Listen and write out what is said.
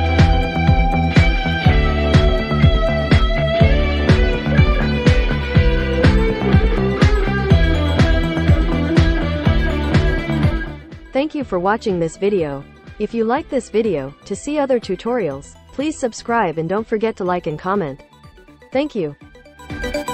Thank you for watching this video. If you like this video, to see other tutorials, please subscribe and don't forget to like and comment. Thank you.